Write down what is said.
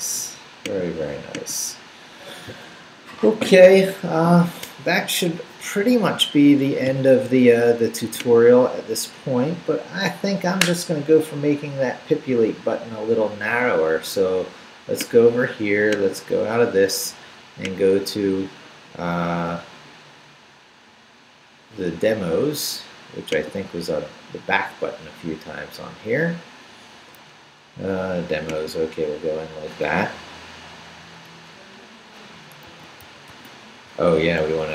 nice. Very, very nice. Okay, that should pretty much be the end of the tutorial at this point, but I think I'm just going to go for making that pipulate button a little narrower. So let's go over here, let's go out of this and go to the demos, which I think was on the back button a few times on here. Demos, okay, we'll go in like that. Oh yeah, we want